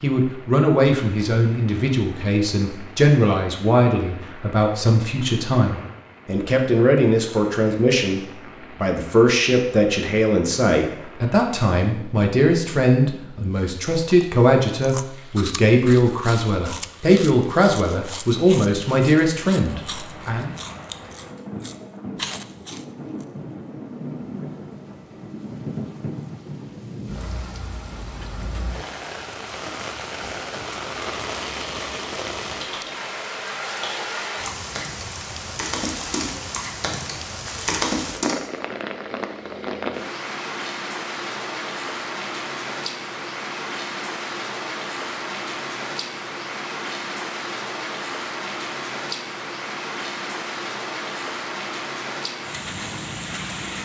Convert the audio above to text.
He would run away from his own individual case and generalize widely about some future time. And kept in readiness for transmission by the first ship that should hail in sight. At that time, my dearest friend and most trusted coadjutor was Gabriel Crasweller. Gabriel Crasweller was almost my dearest friend. And